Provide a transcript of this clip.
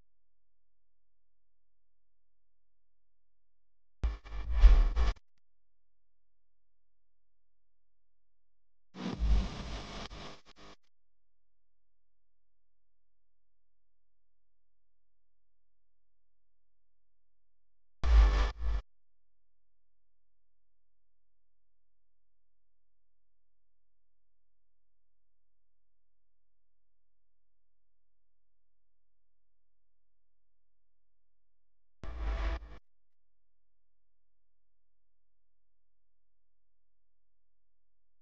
(no speech)